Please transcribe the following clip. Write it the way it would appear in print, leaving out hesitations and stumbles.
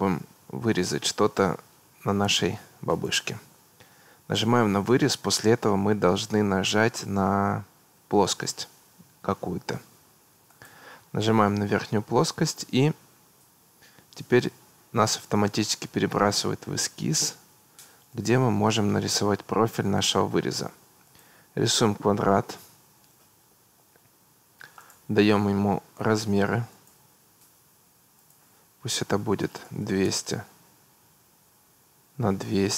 попробуем вырезать что-то на нашей бабушке. Нажимаем на вырез, после этого мы должны нажать на плоскость какую-то. Нажимаем на верхнюю плоскость, и теперь нас автоматически перебрасывает в эскиз, где мы можем нарисовать профиль нашего выреза. Рисуем квадрат, даем ему размеры, пусть это будет 200 на 200.